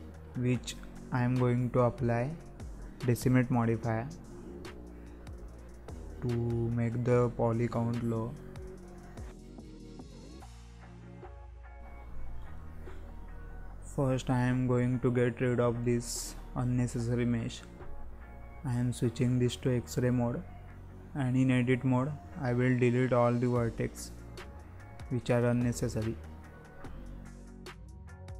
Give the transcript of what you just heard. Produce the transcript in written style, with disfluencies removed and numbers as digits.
which I am going to apply decimate modifier to make the poly count low. First I am going to get rid of this unnecessary mesh. I am switching this to X-ray mode, and in edit mode I will delete all the vertex which are unnecessary.